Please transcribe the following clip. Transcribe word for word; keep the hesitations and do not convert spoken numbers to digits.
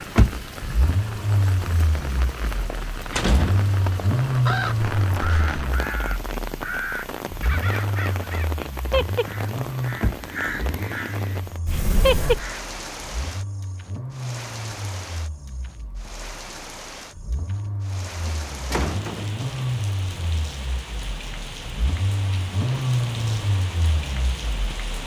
(no speech)